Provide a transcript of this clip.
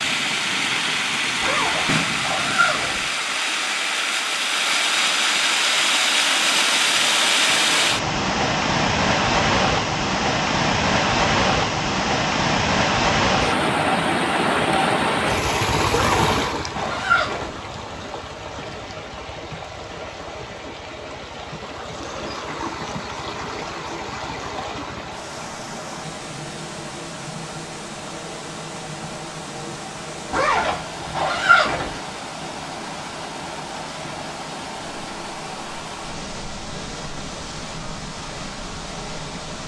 (no speech)